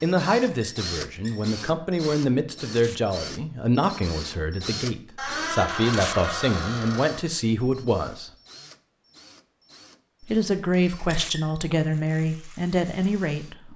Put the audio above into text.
In the height of this diversion, when the company were in the midst of their jollity, a knocking was heard at the gate. Safie left off singing, and went to see who it was. "It is a grave question altogether, Mary, and at any rate